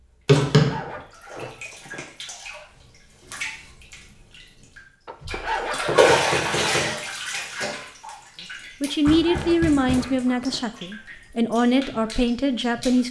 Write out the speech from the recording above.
Which immediately reminds me of Nagasaki, an ornate or painted Japanese